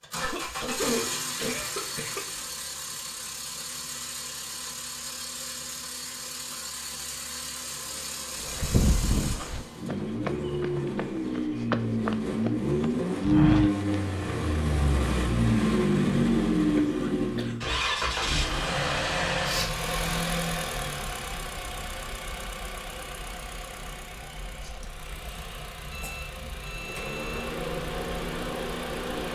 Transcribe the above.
(no speech)